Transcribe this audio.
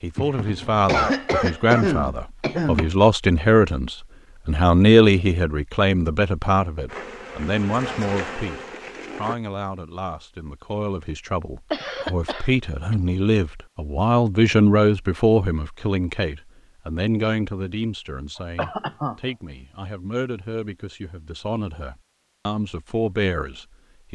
He thought of his father, of his grandfather, of his lost inheritance, and how nearly he had reclaimed the better part of it, and then once more of Pete, crying aloud at last in the coil of his trouble. Oh, if Pete had only lived! A wild vision rose before him of killing Kate, and then going to the Deemster and saying, "Take me, I have murdered her because you have dishonoured her." Arms of 4 bearers,